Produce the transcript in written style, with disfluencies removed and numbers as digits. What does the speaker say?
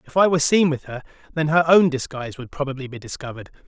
If I were seen with her, then her own disguise would probably be discovered.